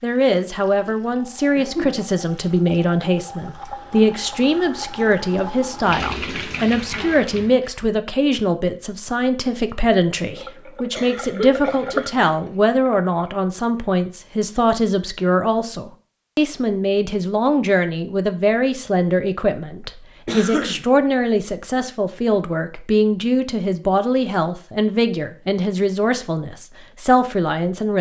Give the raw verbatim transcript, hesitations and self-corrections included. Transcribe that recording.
There is, however, one serious criticism to be made on Haseman: the extreme obscurity of his style, an obscurity mixed with occasional bits of scientific pedantry, which makes it difficult to tell whether or not on some points his thought is obscure also. Haseman made his long journey with a very slender equipment, his extraordinarily successful field work being due to his bodily health and vigor and his resourcefulness, self-reliance and